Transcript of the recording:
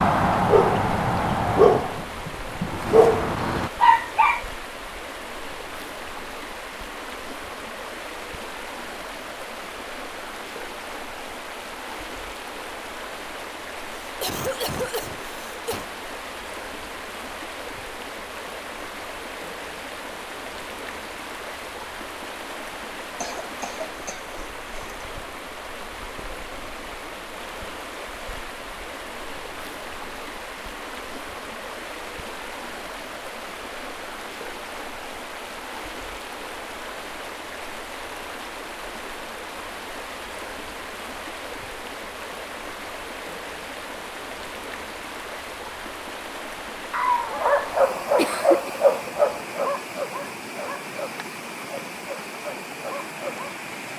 (no speech)